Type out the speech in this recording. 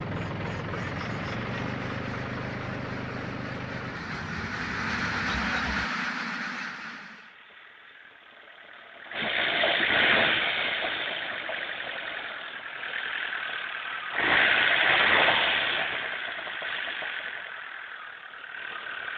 (no speech)